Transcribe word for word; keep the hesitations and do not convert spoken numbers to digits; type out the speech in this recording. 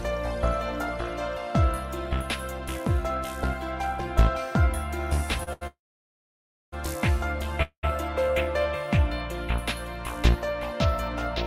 (no speech)